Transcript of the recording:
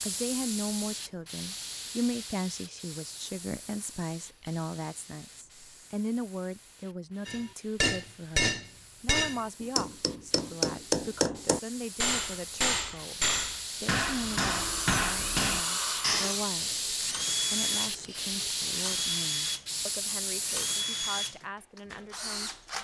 As they had no more children, you may fancy she was sugar and spice and all that's nice. And in a word, there was nothing too good for her. "Now I must be off," said the lad, to cook the Sunday dinner for the church roll. There she hung about for a while, and at last she came to the Lord Mayor. Look of Henry's face as he paused to ask in an undertone,